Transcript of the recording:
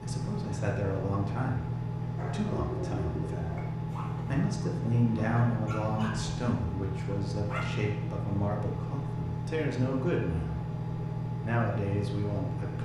I suppose I sat there a long time. Too long a time, in fact. I must have leaned down on a long stone, which was of the shape of a marble coffin. Tear's no good now. Nowadays we want a